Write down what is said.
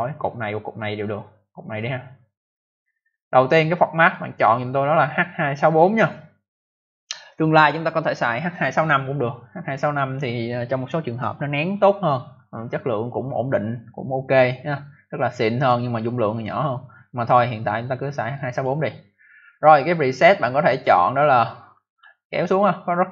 Cột này và cột này đều được. Cột này đi ha. Đầu tiên cái format bạn chọn giùm tôi đó là H264 nha. Tương lai chúng ta có thể xài H265 cũng được. H265 thì trong một số trường hợp nó nén tốt hơn, chất lượng cũng ổn định, cũng ok nha. Rất là xịn hơn nhưng mà dung lượng thì nhỏ hơn. Mà thôi hiện tại chúng ta cứ xài H264 đi. Rồi cái preset bạn có thể chọn đó là kéo xuống, có rất